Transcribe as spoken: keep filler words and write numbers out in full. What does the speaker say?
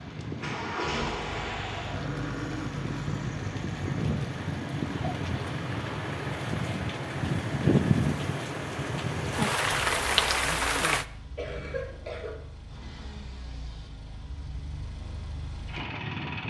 (no speech)